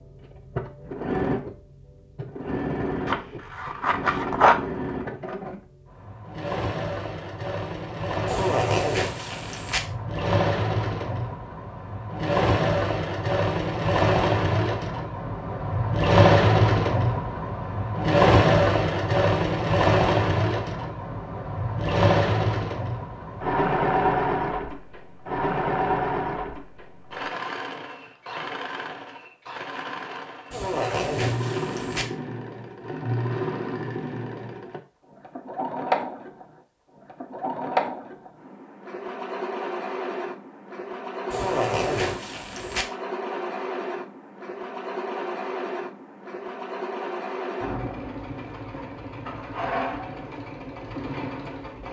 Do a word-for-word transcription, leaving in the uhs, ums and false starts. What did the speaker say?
(no speech)